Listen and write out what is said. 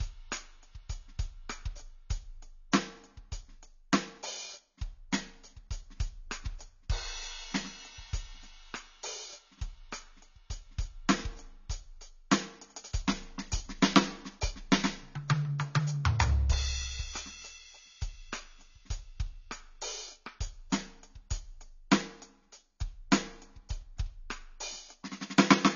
(no speech)